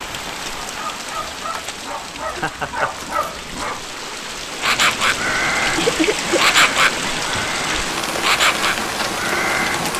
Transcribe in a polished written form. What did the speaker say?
(no speech)